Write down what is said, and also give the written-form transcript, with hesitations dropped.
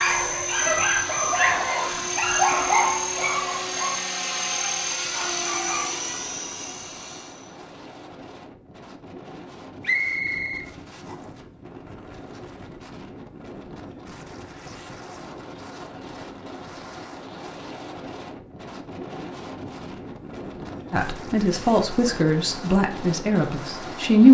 And his false whiskers black as Erebus. She knew